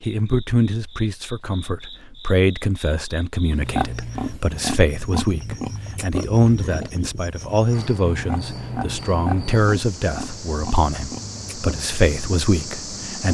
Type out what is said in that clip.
He importuned his priests for comfort, prayed, confessed, and communicated, but his faith was weak, and he owned that, in spite of all his devotions, the strong terrors of death were upon him. But his faith was weak,